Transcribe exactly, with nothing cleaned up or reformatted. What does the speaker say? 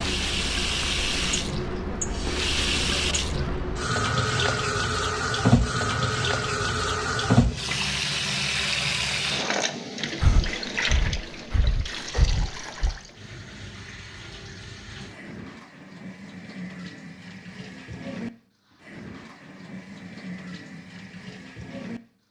(no speech)